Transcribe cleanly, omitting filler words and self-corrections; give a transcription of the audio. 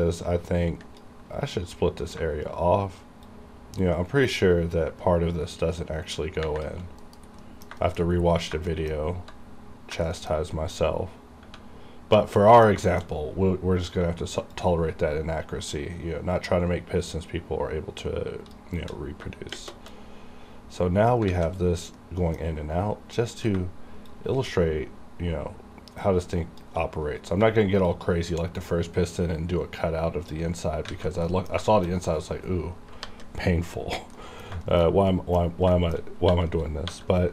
I think I should split this area off. You know, I'm pretty sure that part of this doesn't actually go in. I have to rewatch the video, chastise myself. But for our example, we're just going to have to tolerate that inaccuracy. You know, not trying to make pistons people are able to, you know, reproduce. So now we have this going in and out just to illustrate, you know, how this thing operates. I'm not going to get all crazy like the first piston and do a cutout of the inside, because I saw the inside, I was like, ooh, painful. Why am I doing this? But